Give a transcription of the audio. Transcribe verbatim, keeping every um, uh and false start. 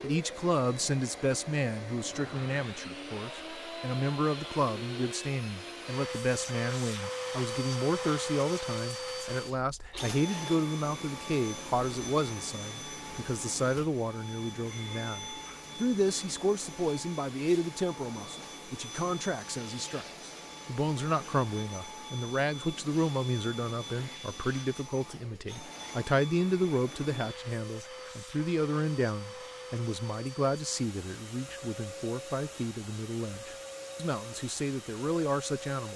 Each club sent its best man, who was strictly an amateur, of course, and a member of the club in good standing, and let the best man win. I was getting more thirsty all the time, and at last I hated to go to the mouth of the cave, hot as it was inside, because the sight of the water nearly drove me mad. Through this, he squirts the poison by the aid of the temporal muscle, which he contracts as he strikes. The bones are not crumbly enough, and the rags which the real mummies are done up in are pretty difficult to imitate. I tied the end of the rope to the hatchet handle and threw the other end down, and was mighty glad to see that it reached within four or five feet of the middle ledge. These mountains who say that there really are such animals